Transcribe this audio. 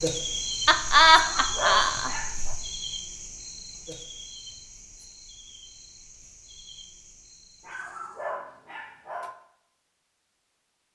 (no speech)